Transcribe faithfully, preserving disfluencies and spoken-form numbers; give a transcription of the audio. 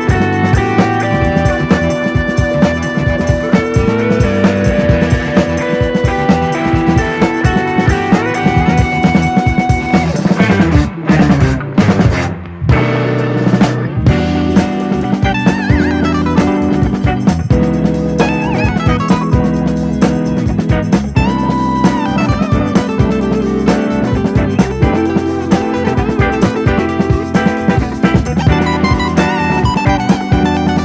(no speech)